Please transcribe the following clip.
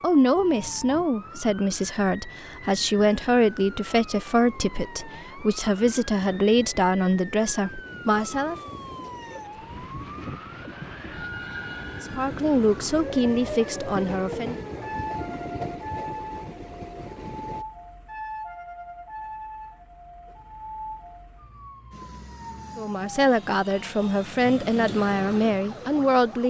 "Oh no, miss, no," said Mrs. Heard, as she went hurriedly to fetch a fur tippet, which her visitor had laid down on the dresser. Marcella, sparkling look so keenly fixed on her offended. So Marcella gathered from her friend and admirer Mary, unworldly